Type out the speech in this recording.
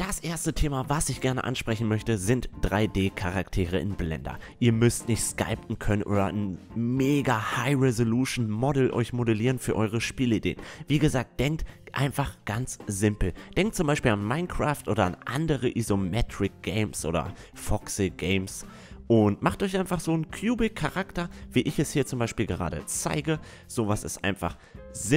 Das erste Thema, was ich gerne ansprechen möchte, sind 3D-Charaktere in Blender. Ihr müsst nicht sculpten können oder ein mega High-Resolution-Model euch modellieren für eure Spielideen. Wie gesagt, denkt einfach ganz simpel. Denkt zum Beispiel an Minecraft oder an andere Isometric Games oder Foxy Games. Und macht euch einfach so einen Cubic-Charakter, wie ich es hier zum Beispiel gerade zeige. Sowas ist einfach simpel.